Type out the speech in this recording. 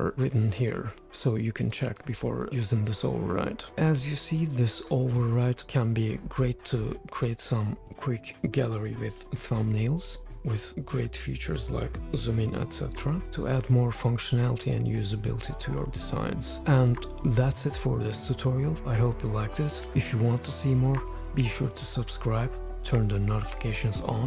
written here, so you can check before using this override. As you see, this override can be great to create some quick gallery with thumbnails, with great features like zoom in, etc., to add more functionality and usability to your designs. And that's it for this tutorial. I hope you liked it. If you want to see more, be sure to subscribe, turn the notifications on,